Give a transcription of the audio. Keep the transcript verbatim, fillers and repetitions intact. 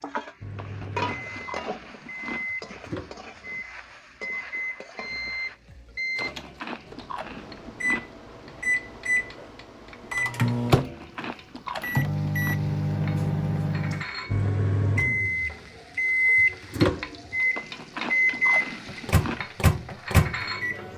(no speech)